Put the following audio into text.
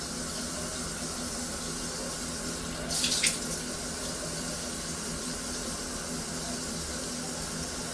(no speech)